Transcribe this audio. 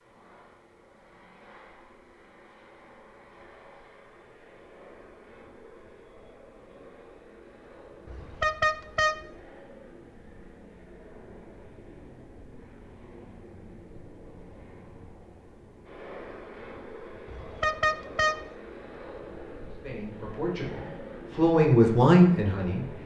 Spain or Portugal, flowing with wine and honey,